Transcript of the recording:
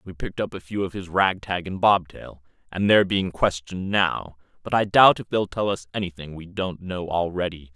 We picked up a few of his ragtag and bobtail, and they're being questioned now, but I doubt if they'll tell us anything we don't know already.